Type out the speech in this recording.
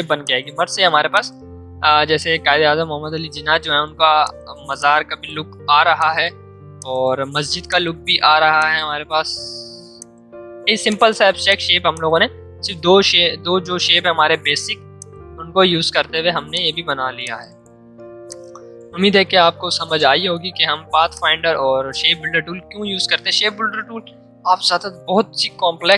बन के आएगी। बट से हमारे पास जैसे कायदे आज़म मोहम्मद अली जिन्ना जो है उनका मज़ार का भी लुक आ रहा है और मस्जिद का लुक भी आ रहा है हमारे पास। ये सिंपल सा एब्स्ट्रैक्ट शेप हम लोगों ने सिर्फ दो जो शेप है हमारे बेसिक उनको यूज़ करते हुए हमने ये भी बना लिया है। उम्मीद है कि आपको समझ आई होगी कि हम पाथ फाइंडर और शेप बिल्डर टूल क्यों यूज़ करते हैं। शेप बिल्डर टूल आप साथ बहुत सी